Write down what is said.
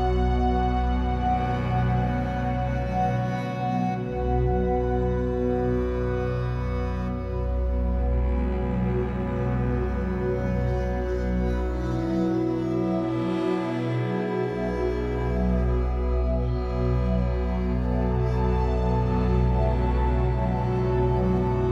(no speech)